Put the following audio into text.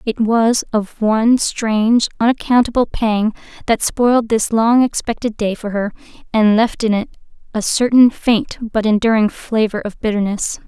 It was of one strange, unaccountable pang that spoiled this long-expected day for her, and left in it a certain faint but enduring flavor of bitterness.